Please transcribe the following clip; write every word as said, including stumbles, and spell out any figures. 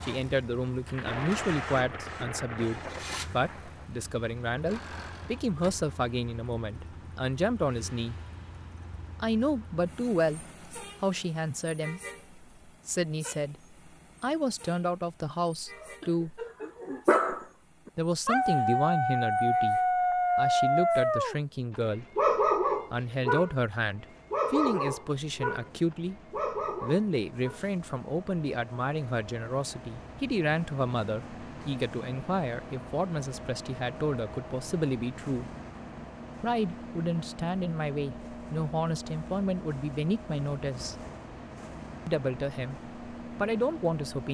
She entered the room looking unusually quiet and subdued, but, discovering Randall, became herself again in a moment and jumped on his knee. "I know but too well how she answered him," Sydney said. "I was turned out of the house, too." There was something divine in her beauty as she looked at the shrinking girl and held out her hand. Feeling his position acutely, Winley refrained from openly admiring her generosity. Kitty ran to her mother, eager to inquire if what Missus Presty had told her could possibly be true. "Pride wouldn't stand in my way. No honest employment would be beneath my notice," doubled to him. "But I don't want his opinion.